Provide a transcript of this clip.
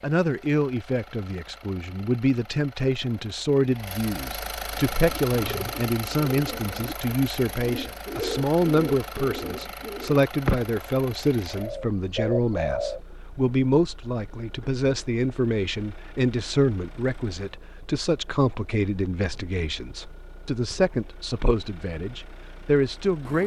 Another ill effect of the exclusion would be the temptation to sordid views, to peculation, and in some instances to usurpation. A small number of persons, selected by their fellow citizens from the general mass, will be most likely to possess the information and discernment requisite to such complicated investigations. To the second supposed advantage, there is still greater